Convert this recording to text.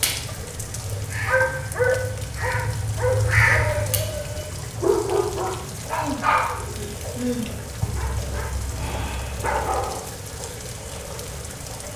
(no speech)